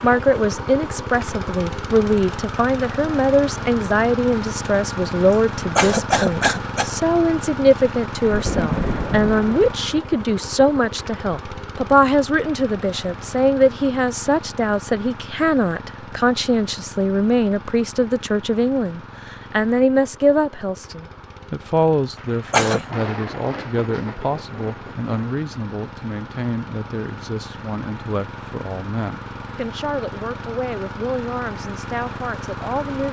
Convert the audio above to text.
Margaret was inexpressibly relieved to find that her mother's anxiety and distress was lowered to this point, so insignificant to herself, and on which she could do so much to help. "Papa has written to the bishop, saying that he has such doubts that he cannot conscientiously remain a priest of the Church of England, and that he must give up Helston." It follows, therefore, that it is altogether impossible and unreasonable to maintain that there exists one intellect for all men. And Charlotte worked away with willing arms and stout hearts at all the new